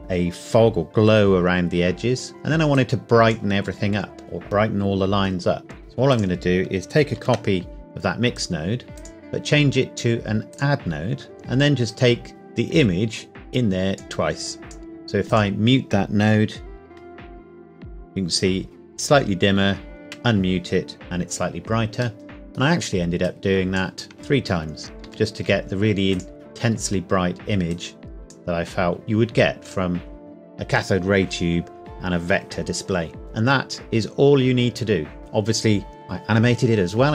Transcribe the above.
a fog or glow around the edges, and then I wanted to brighten everything up, or brighten all the lines up. So all I'm going to do is take a copy of that mix node, but change it to an add node, and then just take the image in there twice. So if I mute that node, you can see slightly dimmer, unmute it, and it's slightly brighter. And I actually ended up doing that 3 times just to get the really intensely bright image that I felt you would get from a cathode ray tube and a vector display. And that is all you need to do. Obviously, I animated it as well